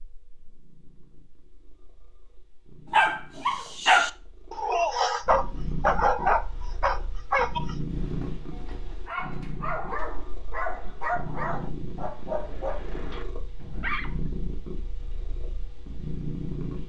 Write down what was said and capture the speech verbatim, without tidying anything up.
(no speech)